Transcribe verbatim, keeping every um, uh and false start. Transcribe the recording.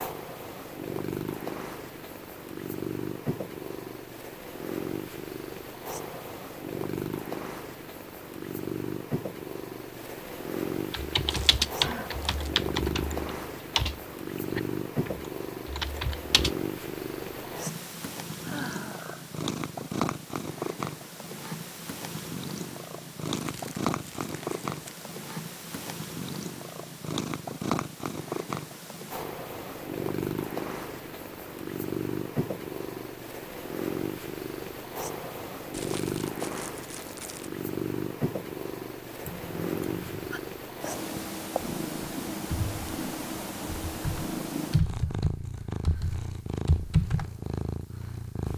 (no speech)